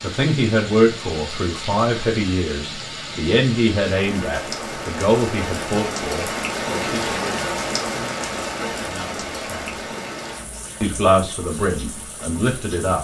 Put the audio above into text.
The thing he had worked for through 5 heavy years, the end he had aimed at, the goal he had fought for, he blasted to the brim and lifted it up.